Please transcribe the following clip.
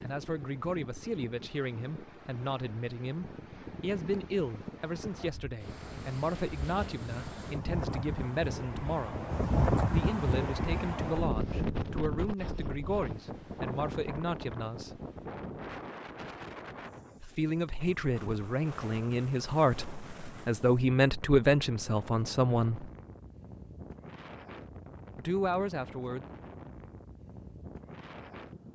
And as for Grigori Vasilievich hearing him and not admitting him, he has been ill ever since yesterday, and Marfa Ignatyevna intends to give him medicine tomorrow. The invalid was taken to the lodge, to a room next to Grigori's and Marfa Ignatyevna's. A feeling of hatred was rankling in his heart, as though he meant to avenge himself on someone. 2 hours afterward.